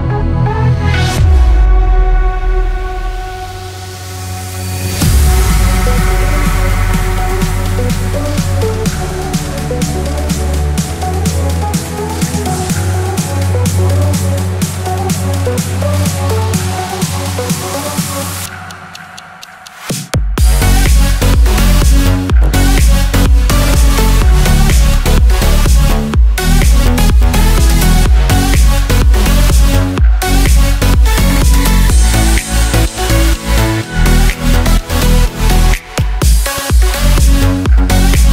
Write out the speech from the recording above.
(no speech)